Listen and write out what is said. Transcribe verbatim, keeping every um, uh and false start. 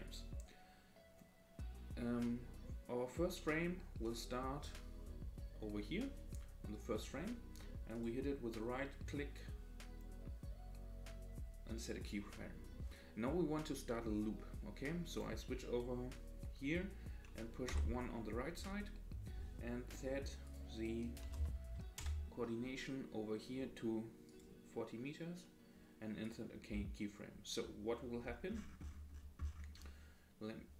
Um, our first frame will start over here on the first frame, and we hit it with the right click and set a keyframe. Now we want to start a loop, okay? So I switch over here and push one on the right side and set the coordination over here to forty meters and insert a key keyframe. So what will happen? Let,